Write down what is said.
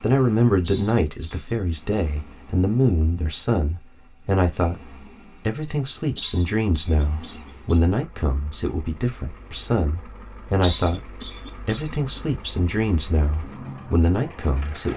Then I remembered that night is the fairies' day, and the moon their sun, and I thought, everything sleeps and dreams now. When the night comes, it will be different, sun. And I thought, everything sleeps and dreams now. When the night comes, it